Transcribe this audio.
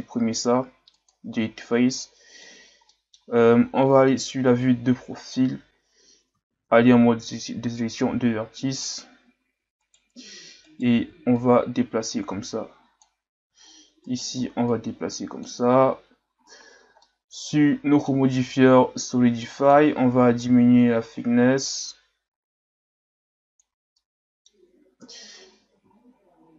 supprimer ça, delete face. On va aller sur la vue de profil, aller en mode de sélection de vertice et on va déplacer comme ça. Ici on va déplacer comme ça. Sur notre modifieur Solidify, on va diminuer la thickness.